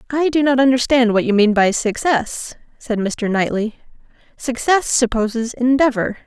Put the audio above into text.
"I do not understand what you mean by success," said Mr. Knightley. "Success supposes endeavor.